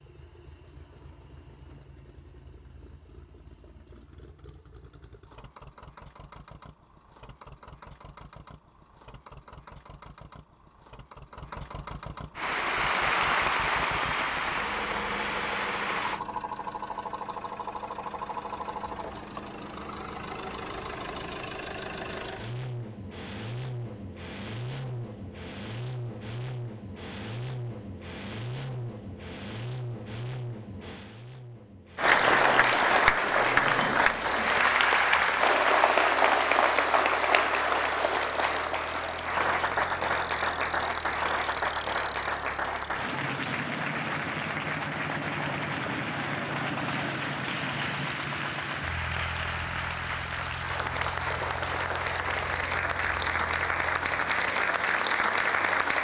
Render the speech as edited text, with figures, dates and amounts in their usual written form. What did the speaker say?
(no speech)